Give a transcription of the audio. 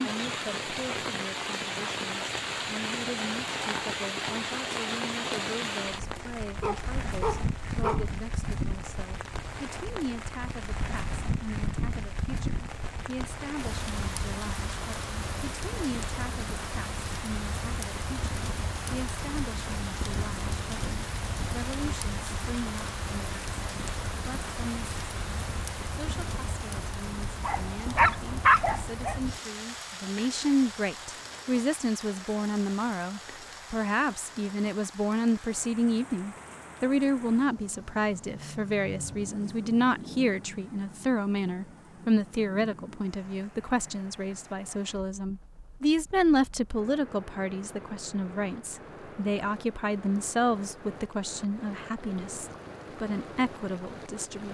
Они торчат себе compositions and added much capable and thought a unit of Bulldogs play and titles called it Dexter himself. Between the attack of the past and the attack of the future, the establishment of the last Between the attack of the past and the attack of the future, the establishment of the last revolutions spring up from the outside, but from the social prosperity means the man happy, the citizen free, the nation great. Resistance was born on the morrow. Perhaps even it was born on the preceding evening. The reader will not be surprised if, for various reasons, we did not here treat in a thorough manner, from the theoretical point of view, the questions raised by socialism. These men left to political parties the question of rights. They occupied themselves with the question of happiness, but an equitable distribution.